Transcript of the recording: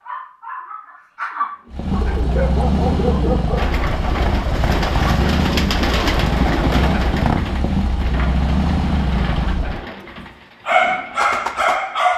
(no speech)